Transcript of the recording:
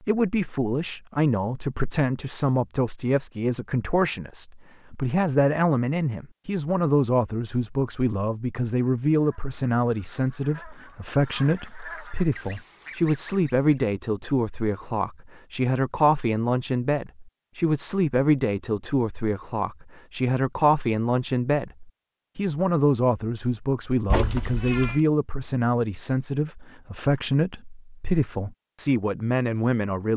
It would be foolish, I know, to pretend to sum up Dostoevsky as a contortionist, but he has that element in him. He is one of those authors whose books we love because they reveal a personality sensitive, affectionate, pitiful. She would sleep every day till 2 or 3 o'clock. She had her coffee and lunch in bed. She would sleep every day till 2 or 3 o'clock. She had her coffee and lunch in bed. He is one of those authors whose books we love because they reveal a personality sensitive, affectionate, pitiful. See what men and women are really